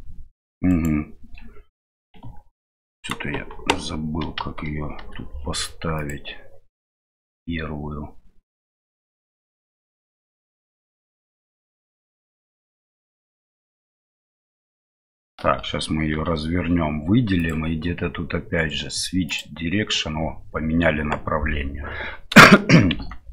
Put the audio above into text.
Угу. Что-то я забыл, как ее тут поставить. Первую. Так, сейчас мы ее развернем, выделим. И где-то тут опять же Switch Direction. О, поменяли направление.